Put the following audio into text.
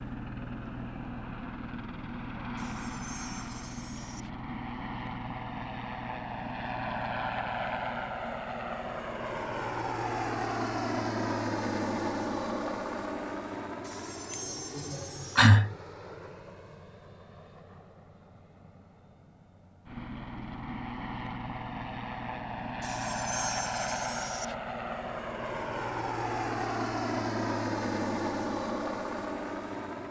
(no speech)